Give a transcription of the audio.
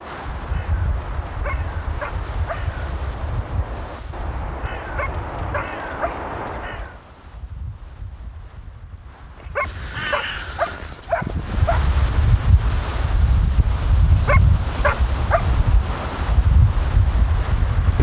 (no speech)